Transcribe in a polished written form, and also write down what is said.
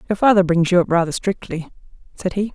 "Your father brings you up rather strictly," said he.